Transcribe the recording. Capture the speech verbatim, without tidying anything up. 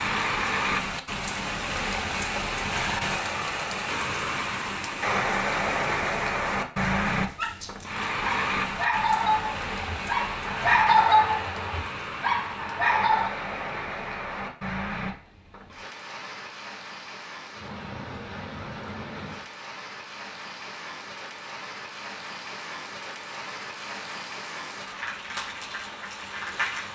(no speech)